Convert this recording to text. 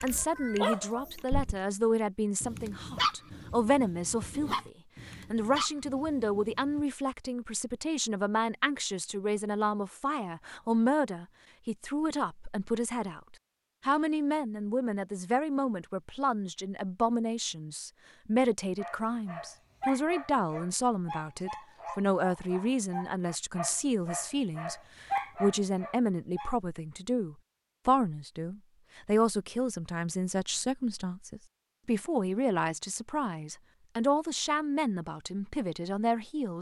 and suddenly he dropped the letter as though it had been something hot, or venomous, or filthy, and rushing to the window with the unreflecting precipitation of a man anxious to raise an alarm of fire or murder, he threw it up and put his head out. How many men and women at this very moment were plunged in abominations, meditated crimes? He was very dull and solemn about it, for no earthly reason unless to conceal his feelings, which is an eminently proper thing to do. Foreigners do. They also kill sometimes in such circumstances. Before he realized his surprise, and all the sham men about him pivoted on their heels,